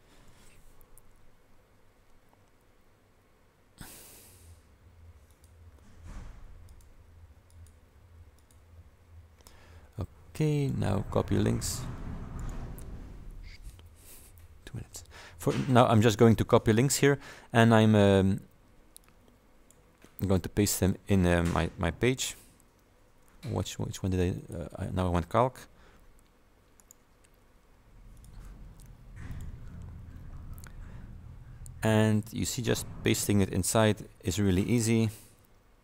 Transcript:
Okay, now copy links. 2 minutes. For now, I'm just going to copy links here, and I'm going to paste them in my page. Which one did I? Now I want calc. And you see, just pasting it inside is really easy.